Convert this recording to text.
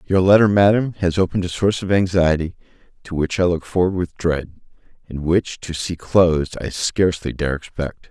Your letter, madam, has opened a source of anxiety to which I look forward with dread, and which, to see closed, I scarcely dare expect.